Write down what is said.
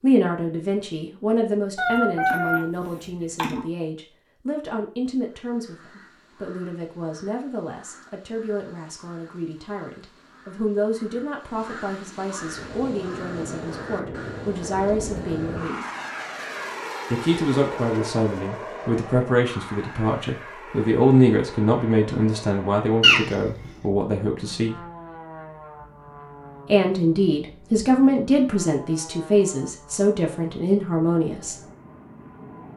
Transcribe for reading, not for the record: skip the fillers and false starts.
Leonardo da Vinci, one of the most eminent among the noble geniuses of the age, lived on intimate terms with him, but Ludovic was, nevertheless, a turbulent rascal and a greedy tyrant, of whom those who did not profit by his vices or the enjoyments of his court were desirous of being relieved. Nikita was occupied with Simone, with the preparations for the departure, but the old negress could not be made to understand why they wanted to go or what they hoped to see. And, indeed, his government did present these two phases, so different and inharmonious.